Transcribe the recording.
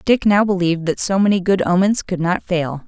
Dick now believed that so many good omens could not fail.